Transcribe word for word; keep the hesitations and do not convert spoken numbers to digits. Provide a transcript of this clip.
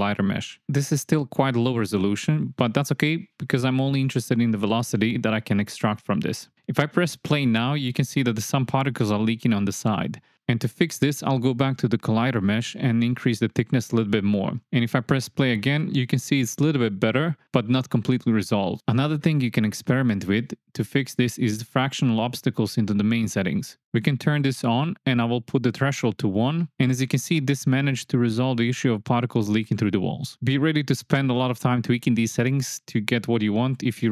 slider mesh. This is still quite low resolution, but that's okay because I'm only interested in the velocity that I can extract from this. If I press play now, you can see that some particles are leaking on the side. And to fix this, I'll go back to the collider mesh and increase the thickness a little bit more. And if I press play again, you can see it's a little bit better, but not completely resolved. Another thing you can experiment with to fix this is the fractional obstacles into the main settings. We can turn this on and I will put the threshold to one. And as you can see, this managed to resolve the issue of particles leaking through the walls. Be ready to spend a lot of time tweaking these settings to get what you want if you